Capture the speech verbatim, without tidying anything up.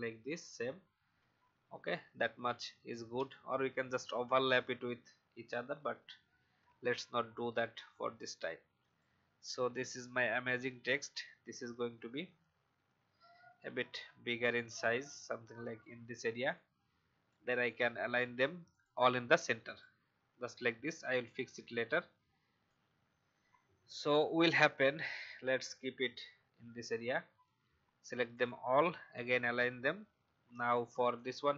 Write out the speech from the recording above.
make this same. Okay, that much is good, or we can just overlap it with each other, but let's not do that for this time. So this is my amazing text. This is going to be a bit bigger in size, something like in this area. Then I can align them all in the center, just like this. I will fix it later. So will happen, let's keep it in this area, select them all, again align them. Now for this one